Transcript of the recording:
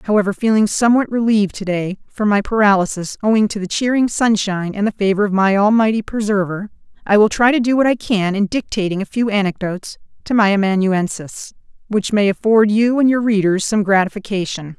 however feeling somewhat relieved today from my paralysis owing to the cheering sunshine and the favor of my almighty preserver, I will try to do what I can in dictating a few anecdotes to my amanuensis, which may afford you and your readers some gratification.